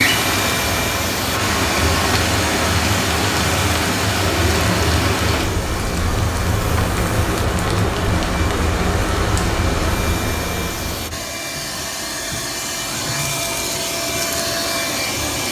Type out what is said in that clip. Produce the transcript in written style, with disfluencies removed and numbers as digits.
(no speech)